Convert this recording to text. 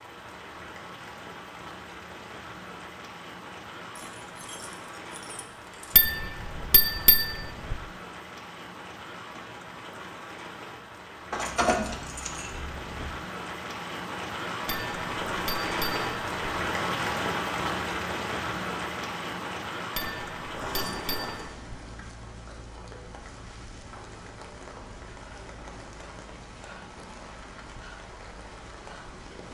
(no speech)